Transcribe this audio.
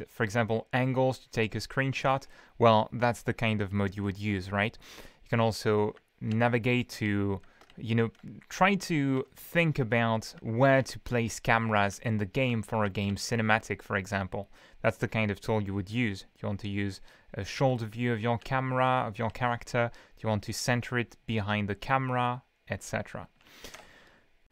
for example, angles to take a screenshot, well, that's the kind of mode you would use, right? You can also navigate to, try to think about where to place cameras in the game for a game cinematic, for example. That's the kind of tool you would use. Do you want to use a shoulder view of your camera, of your character? Do you want to center it behind the camera, etc.?